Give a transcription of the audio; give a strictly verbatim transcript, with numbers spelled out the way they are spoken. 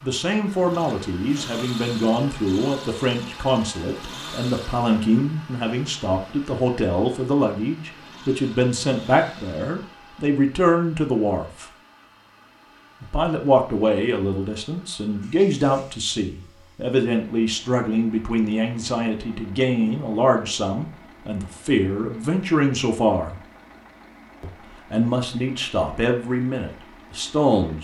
The same formalities having been gone through at the French consulate, and the palanquin having stopped at the hotel for the luggage, which had been sent back there, they returned to the wharf. The pilot walked away a little distance and gazed out to sea, evidently struggling between the anxiety to gain a large sum and the fear of venturing so far, and must needs stop every minute. The stones